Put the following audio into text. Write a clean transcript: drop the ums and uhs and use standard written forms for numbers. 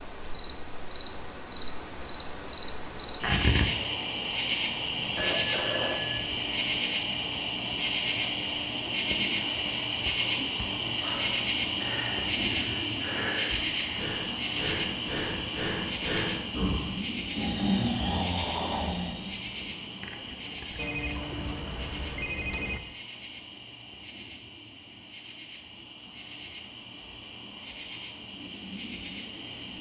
(no speech)